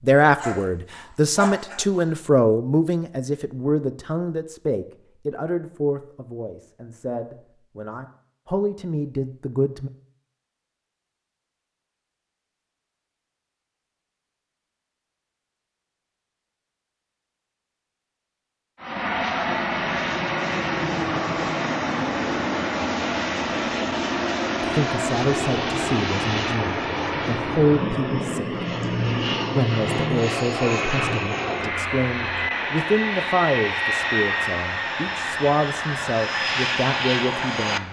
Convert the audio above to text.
Thereafterward, the summit to and fro, moving as if it were the tongue that spake, it uttered forth a voice, and said, When I, holy to me did the good to me. I think a sadder sight to see was in June, the whole people sick. When was the air so full of pestilence, it exclaimed, Within the fires the spirits are, each swathes himself with that wherewith he burns.